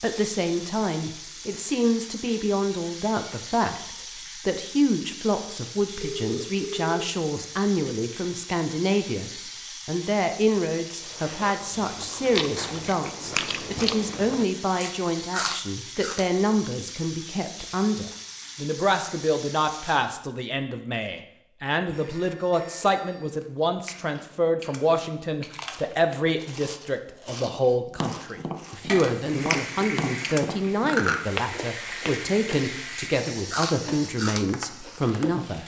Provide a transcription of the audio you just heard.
At the same time, it seems to be beyond all doubt the fact that huge flocks of wood pigeons reach our shores annually from Scandinavia, and their inroads have had such serious results that it is only by joint action that their numbers can be kept under. The Nebraska bill did not pass till the end of May, and the political excitement was at once transferred from Washington to every district of the whole country. Fewer than 139 of the latter were taken, together with other food remains, from another